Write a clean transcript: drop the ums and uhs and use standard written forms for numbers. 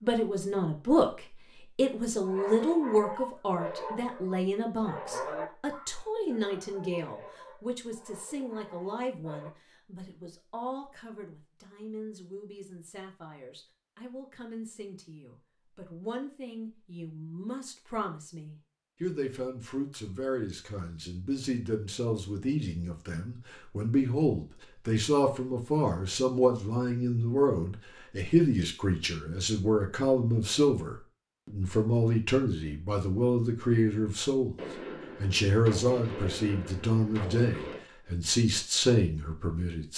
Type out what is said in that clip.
But it was not a book. It was a little work of art that lay in a box, a toy nightingale, which was to sing like a live one, but it was all covered with diamonds, rubies, and sapphires. I will come and sing to you, but one thing you must promise me. Here they found fruits of various kinds and busied themselves with eating of them, when behold, they saw from afar, somewhat lying in the road, a hideous creature, as it were a column of silver, written from all eternity by the will of the Creator of souls. And Scheherazade perceived the dawn of day, and ceased saying her permitted